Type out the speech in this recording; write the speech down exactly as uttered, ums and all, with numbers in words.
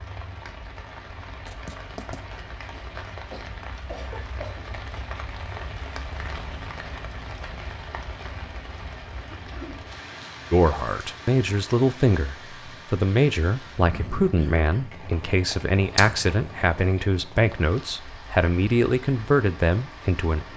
Your heart, Major's little finger. For the Major, like a prudent man, in case of any accident happening to his banknotes, had immediately converted them into an